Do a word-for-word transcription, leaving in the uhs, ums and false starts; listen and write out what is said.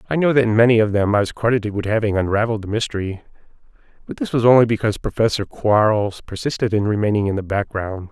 I know that in many of them I was credited with having unraveled the mystery, but this was only because Professor Quarles persisted in remaining in the background.